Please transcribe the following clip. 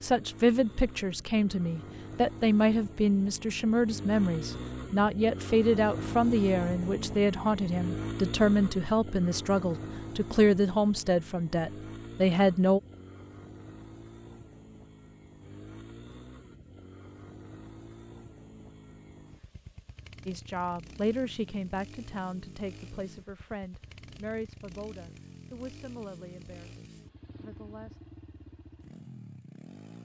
Such vivid pictures came to me that they might have been Mr. Shimerda's memories, not yet faded out from the air in which they had haunted him. Determined to help in the struggle to clear the homestead from debt, they had no job. Later she came back to town to take the place of her friend, Mary Svoboda, who was similarly embarrassing. For the last